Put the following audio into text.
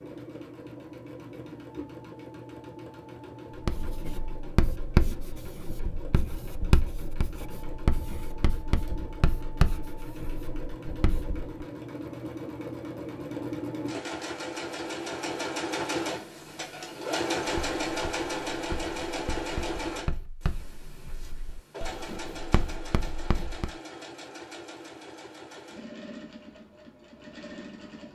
(no speech)